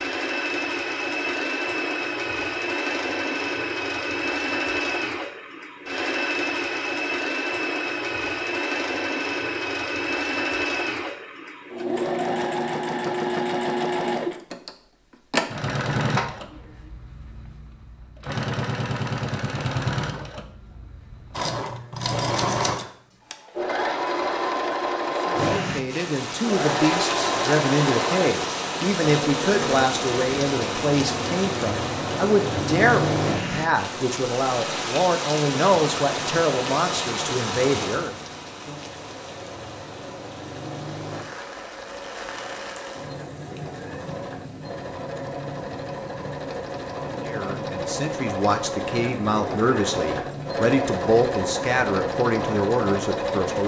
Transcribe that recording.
And two of the beasts driven into the cave. Even if we could blast our way into the place it came from, I wouldn't dare make that path, which would allow Lord only knows what terrible monsters to invade the Earth. And the sentries watched the cave mouth nervously, ready to bolt and scatter according to their orders at the first alarm.